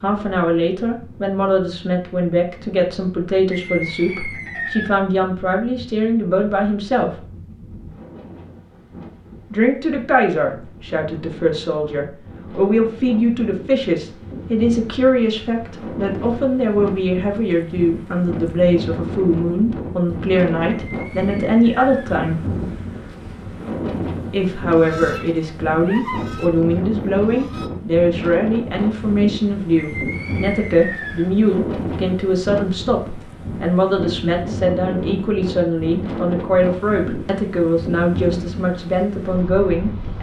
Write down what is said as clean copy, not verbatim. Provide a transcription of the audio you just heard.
Half an hour later, when Mother De Smet went back to get some potatoes for the soup, she found Jan proudly steering the boat by himself. "Drink to the Kaiser," shouted the first soldier, "or we'll feed you to the fishes." It is a curious fact that often there will be a heavier dew under the blaze of a full moon on a clear night than at any other time. If, however, it is cloudy or the wind is blowing, there is rarely any formation of dew. Netteke, the mule, came to a sudden stop, and Mother De Smet sat down equally suddenly on a coil of rope. Netteke was now just as much bent upon going